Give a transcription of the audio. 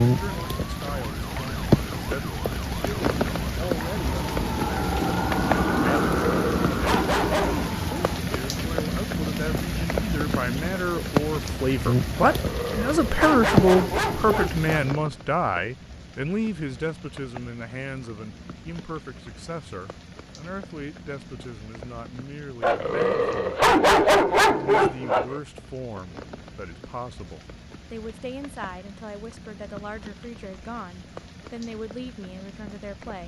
By matter or flavor. What? As a perishable, perfect man must die, and leave his despotism in the hands of an imperfect successor, an earthly despotism is not merely a bad form, it is the worst form that is possible. They would stay inside until I whispered that the larger creature had gone. Then they would leave me and return to their play.